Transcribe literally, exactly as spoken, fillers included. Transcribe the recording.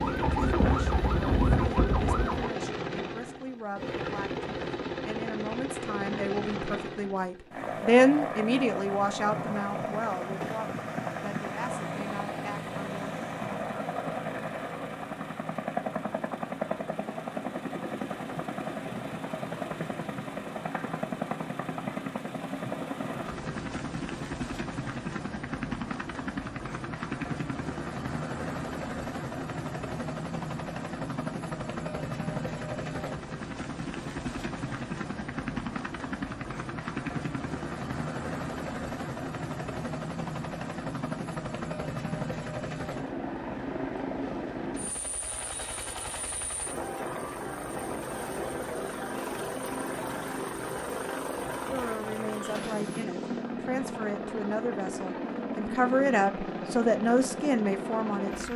Briskly rub the black teeth, and in a moment's time they will be perfectly white. Then immediately wash out the mouth well with water, that the acid may not act upright in it. Transfer it to another vessel and cover it up so that no skin may form on its surface.